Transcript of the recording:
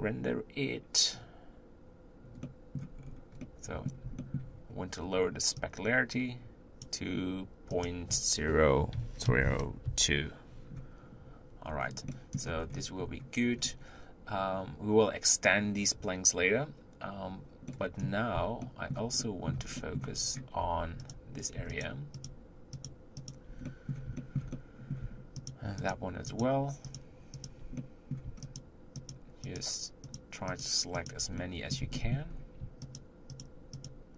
render it. So I want to lower the specularity to 0.002. All right, so this will be good. We will extend these blanks later, but now I also want to focus on this area and that one as well. Just try to select as many as you can.